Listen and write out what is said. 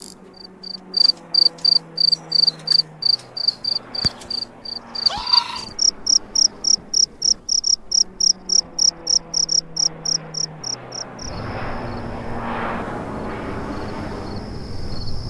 (no speech)